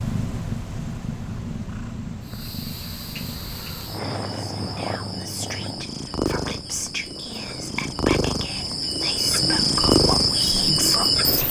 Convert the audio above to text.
Down the street, from lips to ears and back again, they spoke of what we in front